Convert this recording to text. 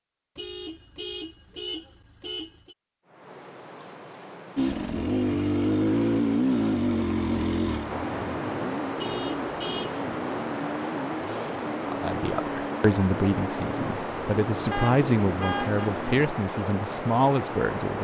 In the breeding season, but it is surprising with what terrible fierceness even the smallest birds will